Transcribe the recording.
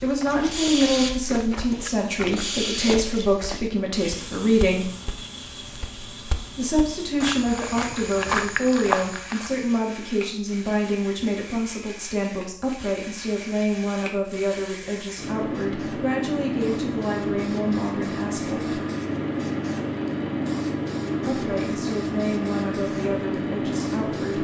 It was not until the middle of the 17th century that the taste for books became a taste for reading. The substitution of the octavo for the folio, and certain modifications in binding which made it possible to stand books upright instead of laying one above the other with edges outward, gradually gave to the library a more modern aspect. Upright instead of laying one above the other with edges outward.